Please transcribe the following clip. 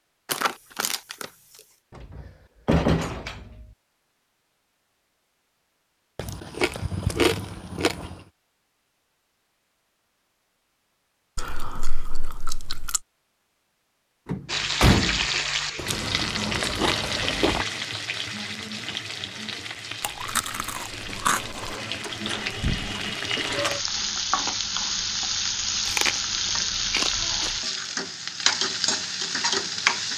(no speech)